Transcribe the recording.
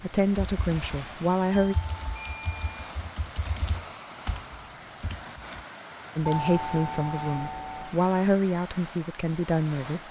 Attend Dr. Grimshaw while I hurry, and then hastening from the room while I hurry out and see what can be done with it.